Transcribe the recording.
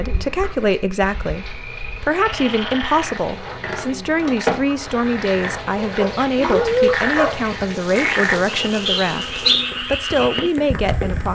to calculate exactly. Perhaps even impossible, since during these 3 stormy days I have been unable to keep any account of the rate or direction of the raft. But still, we may get an approximate